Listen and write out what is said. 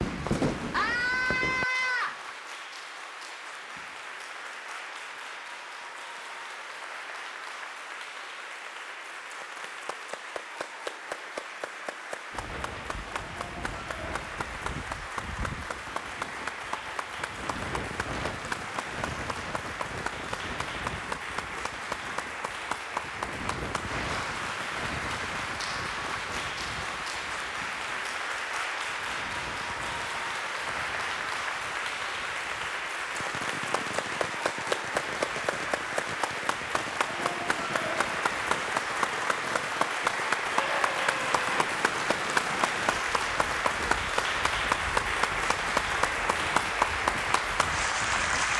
(no speech)